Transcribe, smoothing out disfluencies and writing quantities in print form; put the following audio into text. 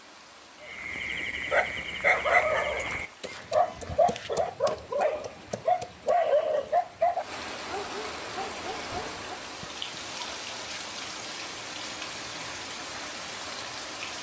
(no speech)